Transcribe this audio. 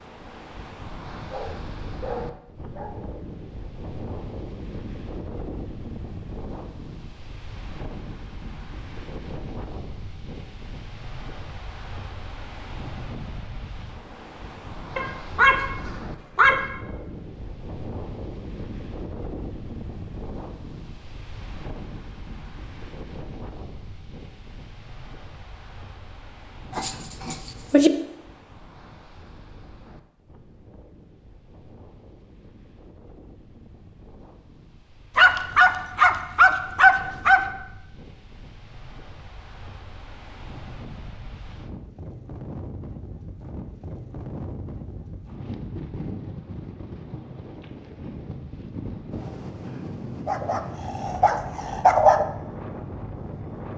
Would you